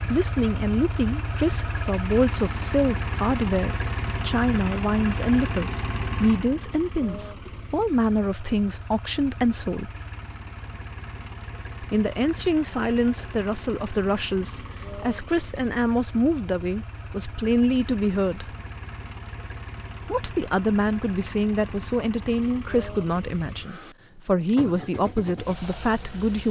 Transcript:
Listening and looking, Trish saw bolts of silk, hardware, china, wines and liquors, needles and pins, all manner of things auctioned and sold. In the ensuing silence, the rustle of the rushes, as Chris and Amos moved away, was plainly to be heard. What the other man could be saying that was so entertaining, Chris could not imagine, for he was the opposite of the fat, good-humoured